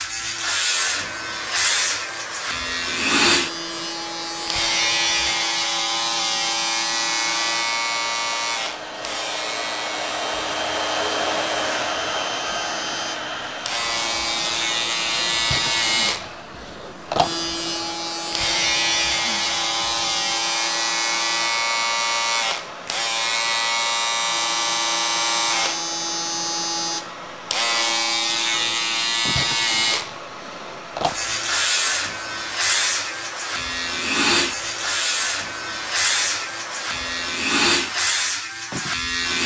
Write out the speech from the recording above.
(no speech)